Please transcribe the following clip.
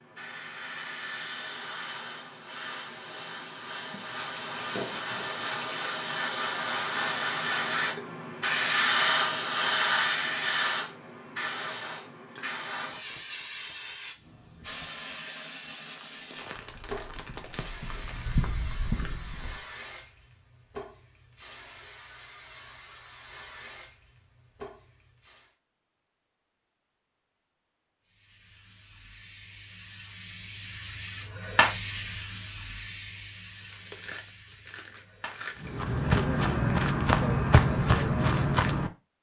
(no speech)